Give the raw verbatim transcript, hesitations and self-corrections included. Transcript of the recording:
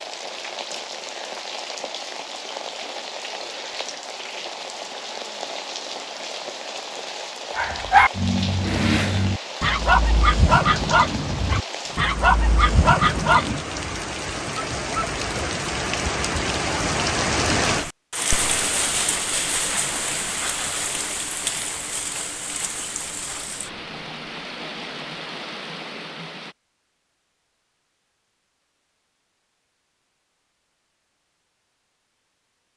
(no speech)